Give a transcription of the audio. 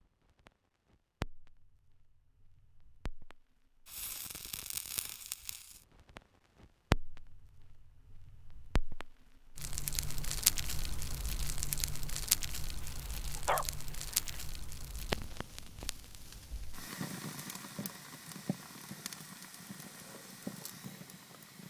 (no speech)